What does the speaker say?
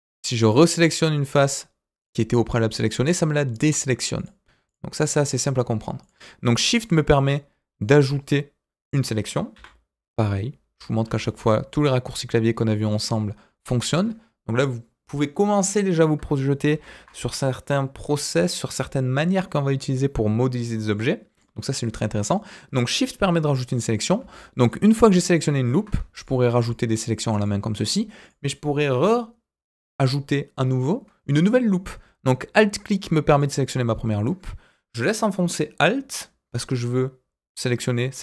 Si je resélectionne une face qui était au préalable sélectionnée, ça me la désélectionne. Donc ça, c'est assez simple à comprendre. Donc Shift me permet d'ajouter une sélection. Pareil, je vous montre qu'à chaque fois, tous les raccourcis clavier qu'on a vus ensemble fonctionnent. Donc là, vous pouvez commencer déjà à vous projeter sur certains process, sur certaines manières qu'on va utiliser pour modéliser des objets. Donc ça, c'est ultra intéressant. Donc Shift permet de rajouter une sélection. Donc une fois que j'ai sélectionné une loupe, je pourrais rajouter des sélections à la main comme ceci, mais je pourrais ajouter à nouveau une nouvelle loupe. Donc Alt-clic me permet de sélectionner ma première loupe. Je laisse enfoncer Alt parce que je veux sélectionner